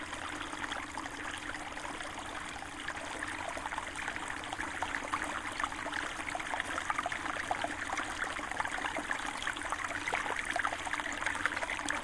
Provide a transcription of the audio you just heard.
(no speech)